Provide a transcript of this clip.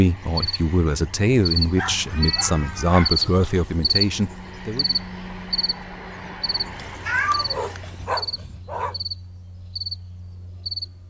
or if you will, as a tale in which, amid some examples worthy of imitation, there will be...